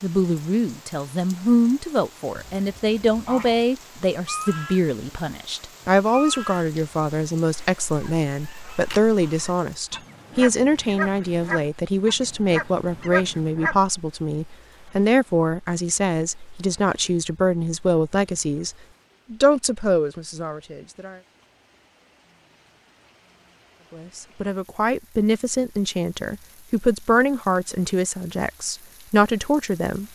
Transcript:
The Boolaroo tells them whom to vote for, and if they don't obey, they are severely punished. I have always regarded your father as a most excellent man, but thoroughly dishonest. He has entertained an idea of late that he wishes to make what reparation may be possible to me, and therefore, as he says, he does not choose to burden his will with legacies. Don't suppose, Mrs. Armitage, that I would have a quite beneficent enchanter, who puts burning hearts into his subjects, not to torture them,